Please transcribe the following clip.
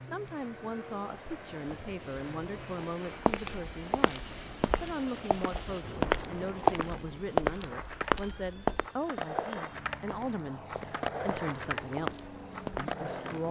Sometimes one saw a picture in the paper and wondered for a moment who the person was. But on looking more closely and noticing what was written under it, one said, "Oh, I see, an alderman," and turned to something else. The scrawl